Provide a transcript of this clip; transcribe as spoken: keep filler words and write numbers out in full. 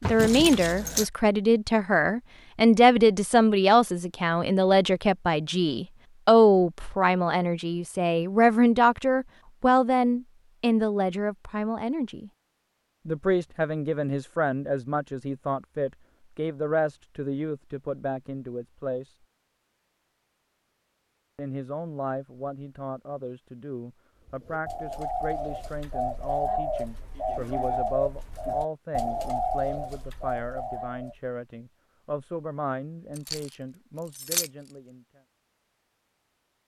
The remainder was credited to her and debited to somebody else's account in the ledger kept by G. Oh, primal energy, you say, Reverend Doctor? Well then, in the ledger of primal energy. The priest, having given his friend as much as he thought fit, gave the rest to the youth to put back into its place. In his own life, what he taught others to do, a practice which greatly strengthens all teaching, for he was above all things inflamed with the fire of divine charity, of sober mind and patient, most diligently intent.